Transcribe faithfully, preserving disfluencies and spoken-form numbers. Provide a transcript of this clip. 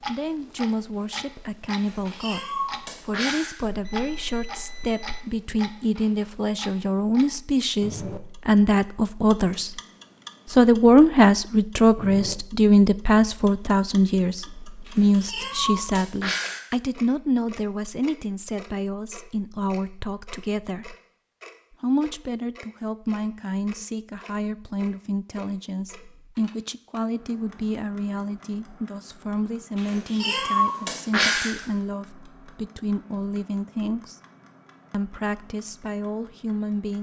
Then you must worship a cannibal god, for it is but a very short step between eating the flesh of your own species and that of others. So the world has retrogressed during the past four thousand years, mused she sadly. I did not know there was anything said by us in our talk together. How much better to help mankind seek a higher plane of intelligence, in which equality would be a reality, thus firmly cementing the tie of sympathy and love between all living things, and practiced by all human beings.